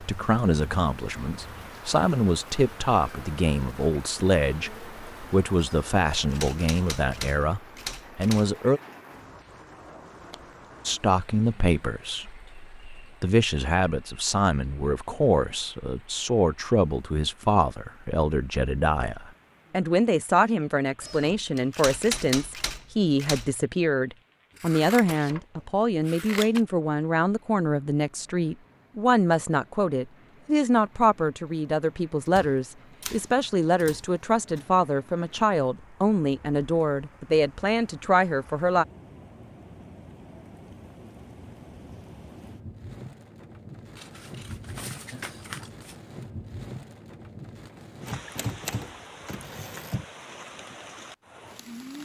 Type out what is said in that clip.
To crown his accomplishments, Simon was tip-top at the game of Old Sledge, which was the fashionable game of that era, and was stalking the papers. The vicious habits of Simon were, of course, a sore trouble to his father, Elder Jedediah. And when they sought him for an explanation and for assistance, he had disappeared. On the other hand, Apollyon may be waiting for one round the corner of the next street. One must not quote it. It is not proper to read other people's letters, especially letters to a trusted father from a child, only and adored. But they had planned to try her for her life.